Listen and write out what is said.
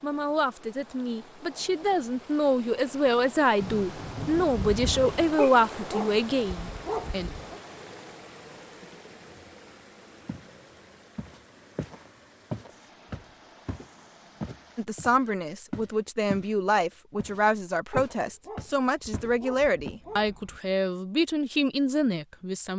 Mama laughed at me, but she doesn't know you as well as I do. Nobody shall ever laugh at you again. And the somberness with which they imbue life, which arouses our protest, so much is the regularity. I could have beaten him in the neck with some